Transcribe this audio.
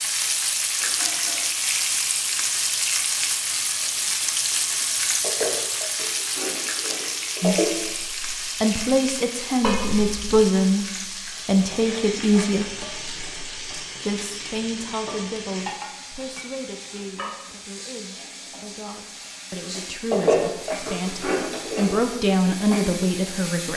And place its hand in its bosom and take it easier. This faint-hearted devil persuaded thee that there is a God. But it was a truism, phantom, and broke down under the weight of her regret.